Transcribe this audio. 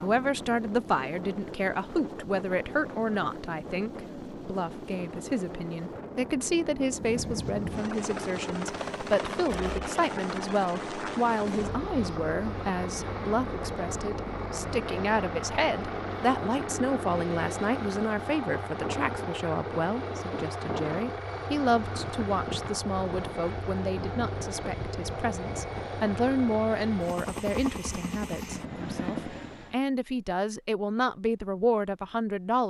Whoever started the fire didn't care a hoot whether it hurt or not, I think. Bluff gave us his opinion. They could see that his face was red from his exertions, but filled with excitement as well, while his eyes were, as Bluff expressed it, sticking out of his head. That light snow falling last night was in our favor, for the tracks will show up well, suggested Jerry. He loved to watch the small wood folk when they did not suspect his presence, and learn more and more of their interesting habits himself. And if he does, it will not be the reward of $100.